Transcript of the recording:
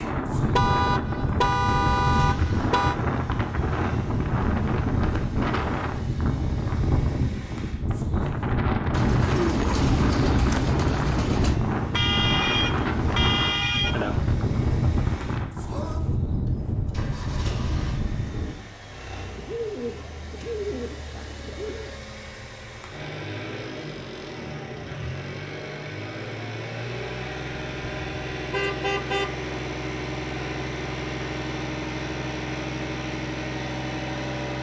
(no speech)